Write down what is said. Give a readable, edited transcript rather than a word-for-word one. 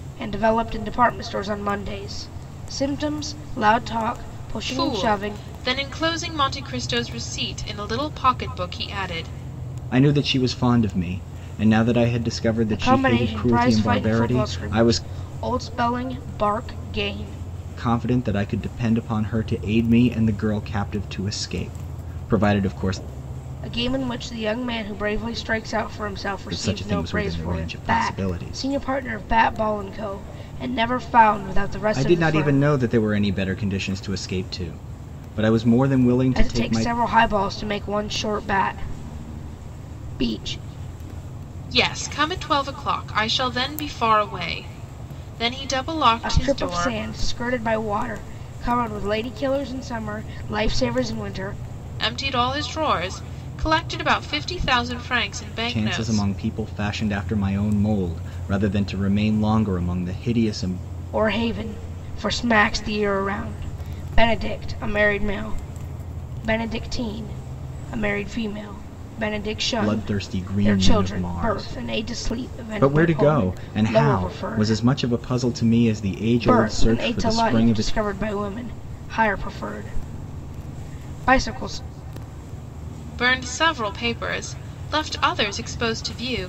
and developed in department stores on Mondays. Symptoms: loud talk, pushing and shoving. Then enclosing Monte Cristo's receipt in a little pocketbook, he added, I knew that she was fond of me, and now that I had discovered that she hated cruelty and barbarity, I was old spelling, bark, gain. Confident that I could depend upon her to aid me and the girl captive to escape, provided, of course, a game in which the young man who bravely strikes out for himself receives no praise for it. Bat, senior partner of Bat, Ball & Co., and never found without the rest of the firm. I did not even know that there were any better conditions to escape to, but I was more than willing to take several highballs to make one short bat. Beach. Yes, come at 12 o'clock. I shall then be far away. Then he double-locked his door. A strip of sand, skirted by water, covered with lady killers in summer, lifesavers in winter. Emptied all his drawers, collected about 50,000 francs in banknotes. Chances among people fashioned after my own mold, rather than to remain longer among the hideous and... Or haven, for smacks the year around. Benedict, a married male. Benedictine, a married female. Benediction, bloodthirsty green their children, of Mars. Birth, and aid to sleep, but where to go, and how, was as much of a puzzle to me as the age-old search for the spring of discovered by women, higher preferred. Bicycles. Burned several papers, left others exposed to view,